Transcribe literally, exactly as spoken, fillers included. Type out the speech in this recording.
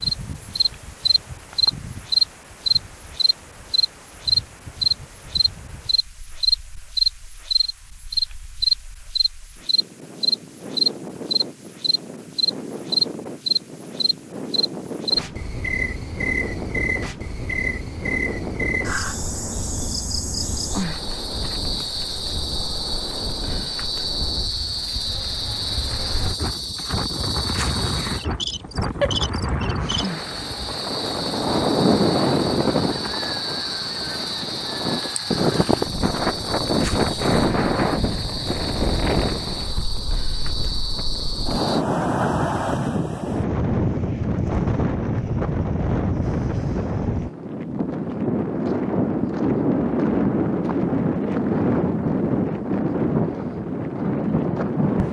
(no speech)